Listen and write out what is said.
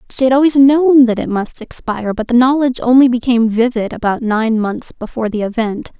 She had always known that it must expire, but the knowledge only became vivid about 9 months before the event.